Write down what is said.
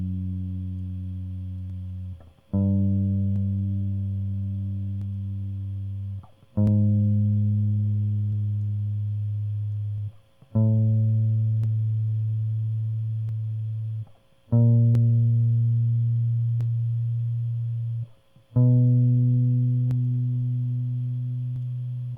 (no speech)